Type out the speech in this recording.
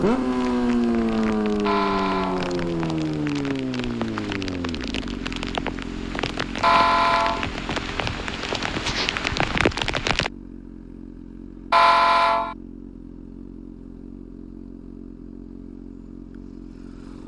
(no speech)